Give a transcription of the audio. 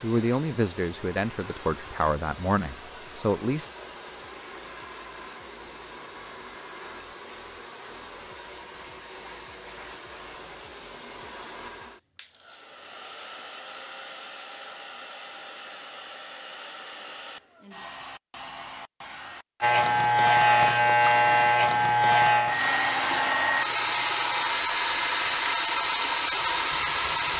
We were the only visitors who had entered the torture tower that morning, so at least